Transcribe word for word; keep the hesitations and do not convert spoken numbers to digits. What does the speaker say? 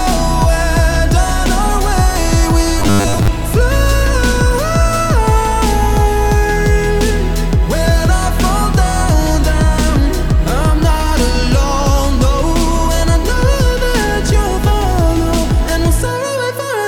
(no speech)